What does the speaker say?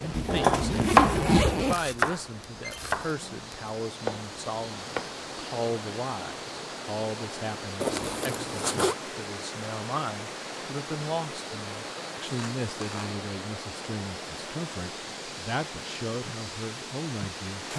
Thanks. If I had listened to that cursed talisman Solomon, call the wise, all that's happened is excellent that is now mine would have been lost to me. Actually missed at any rate Mrs. String's discomfort, that but showed how her own idea